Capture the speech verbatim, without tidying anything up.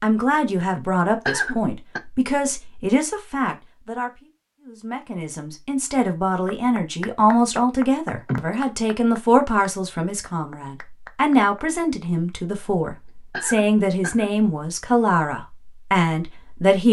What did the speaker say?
I'm glad you have brought up this point, because it is a fact that our people use mechanisms instead of bodily energy almost altogether. Oliver had taken the four parcels from his comrade, and now presented him to the four, saying that his name was Kalara, and that he